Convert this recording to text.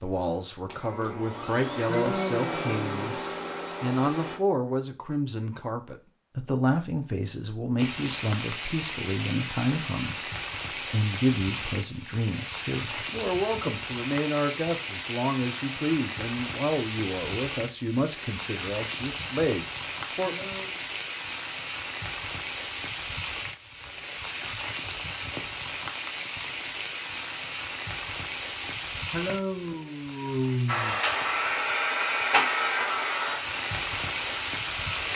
The walls were covered with bright yellow silk hangings, and on the floor was a crimson carpet. But the laughing faces will make you slumber peacefully when the time comes, and give you pleasant dreams, too. You are welcome to remain our guests as long as you please, and while you are with us, you must consider us your slaves. Hello.